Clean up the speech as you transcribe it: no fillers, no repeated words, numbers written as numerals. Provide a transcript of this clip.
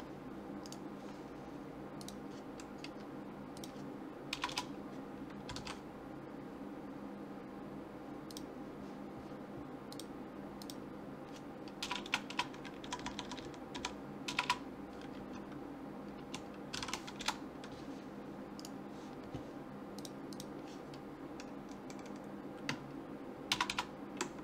(no speech)